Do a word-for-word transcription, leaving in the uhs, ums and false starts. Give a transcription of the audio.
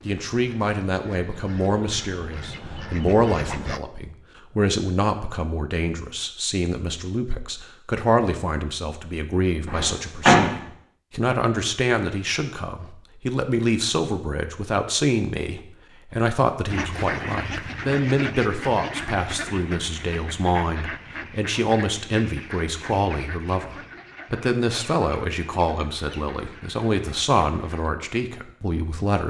The intrigue might in that way become more mysterious and more life-enveloping, whereas it would not become more dangerous, seeing that Mister Lupex could hardly find himself to be aggrieved by such a proceeding. He cannot understand that he should come. He let me leave Silverbridge without seeing me, and I thought that he was quite right. Then many bitter thoughts passed through Missus Dale's mind, and she almost envied Grace Crawley, her lover. But then this fellow, as you call him, said Lily, is only the son of an archdeacon. Will you with letters?